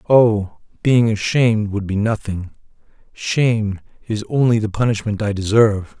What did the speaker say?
Oh, being ashamed would be nothing. Shame is only the punishment I deserve.